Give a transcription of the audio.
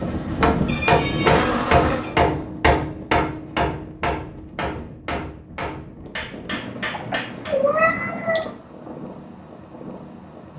(no speech)